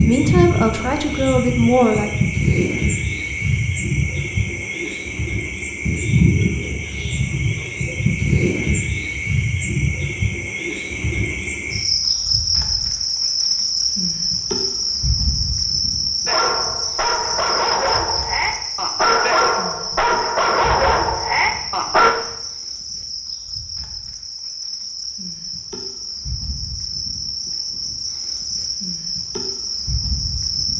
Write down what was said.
Meantime, I'll try to grow a bit more. Like,